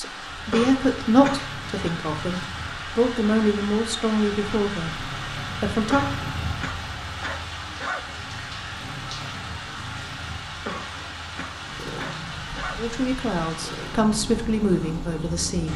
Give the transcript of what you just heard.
The effort not to think of him brought them only the more strongly before her. From time watery clouds come swiftly moving over the sea.